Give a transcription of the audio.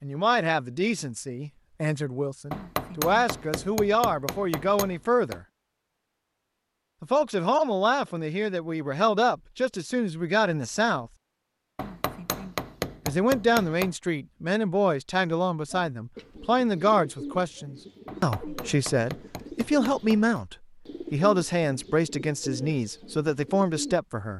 And you might have the decency, answered Wilson, to ask us who we are before you go any further. The folks at home will laugh when they hear that we were held up just as soon as we got in the South. As they went down the main street, men and boys tagged along beside them, plying the guards with questions. "Now," she said, "if you'll help me mount." He held his hands braced against his knees so that they formed a step for her.